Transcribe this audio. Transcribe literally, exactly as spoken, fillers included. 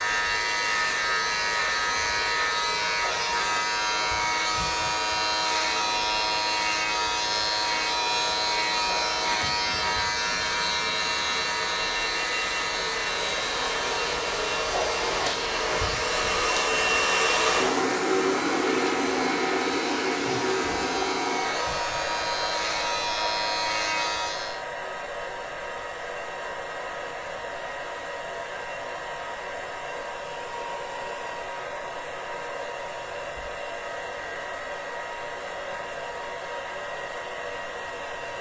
(no speech)